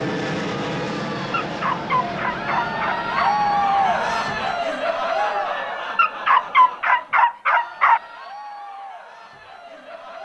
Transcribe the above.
(no speech)